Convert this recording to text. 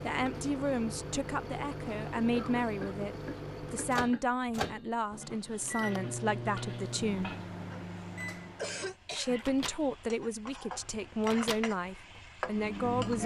The empty rooms took up the echo and made merry with it, the sound dying at last into a silence like that of the tune. She had been taught that it was wicked to take one's own life, and that God was